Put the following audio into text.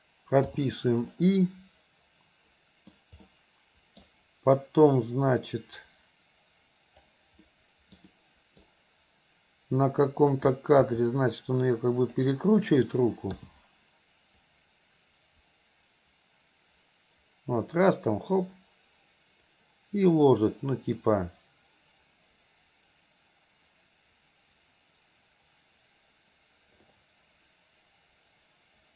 Прописываем «и». Потом, значит, на каком-то кадре, значит, он ее как бы перекручивает руку. Вот, раз там, хоп, и ложит, ну, типа,